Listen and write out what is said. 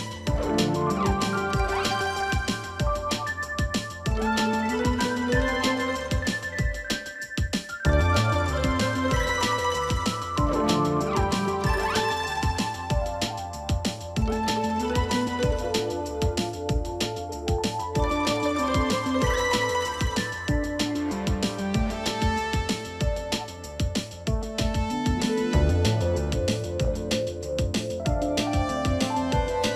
(no speech)